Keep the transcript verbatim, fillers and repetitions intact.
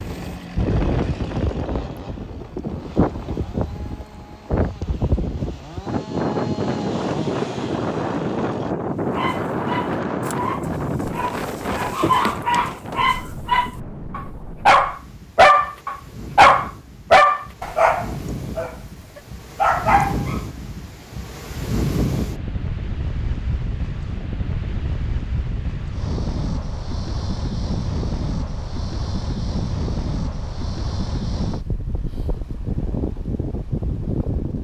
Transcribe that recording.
(no speech)